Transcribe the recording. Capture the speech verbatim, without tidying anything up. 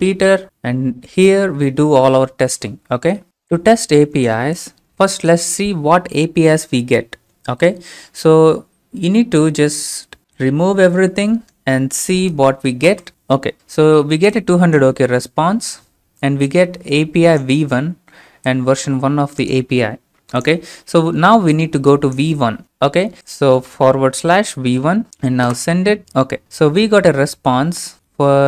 Peter, and here we do all our testing. Okay, to test A P Is, first let's see what A P Is we get. Okay, so you need to just remove everything and see what we get. Okay, so we get a two hundred OK response, and we get A P I v one and version one of the A P I. Okay, so now we need to go to v one. Okay, so forward slash v one and now send it. Okay, so we got a response for